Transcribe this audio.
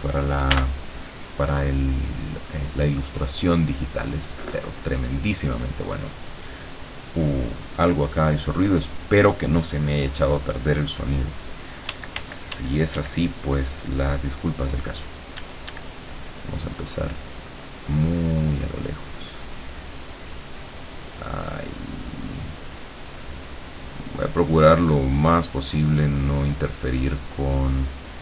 para la ilustración digital, es tremendísimamente bueno. Algo acá hizo ruido, espero que no se me haya echado a perder el sonido. Si es así, pues las disculpas del caso. Vamos a empezar muy a lo lejos. Voy a procurar lo más posible no interferir con